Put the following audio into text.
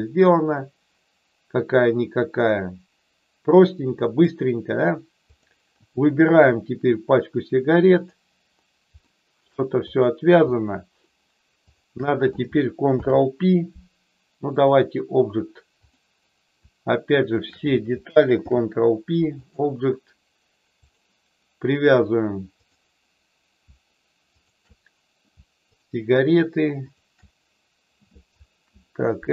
сделана, какая-никакая. Простенько, быстренько, да? Выбираем теперь пачку сигарет. Что-то все отвязано. Надо теперь Ctrl-P. Ну давайте Object. Опять же все детали Ctrl-P. Object. Привязываем сигареты. Так,